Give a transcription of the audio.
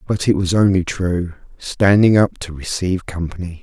But it was only true, standing up to receive company.